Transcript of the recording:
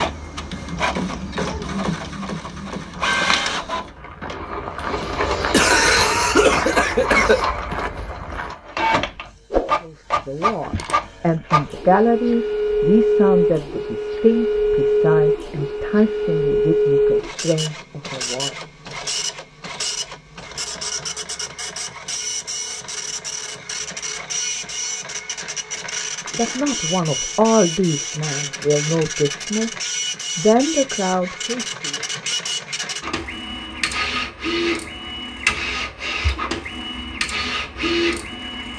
The wall, and from the gallery resounded the distinct, precise, enticingly rhythmical strains of her voice. But not one of all these men will notice me. Then the crowd hastily.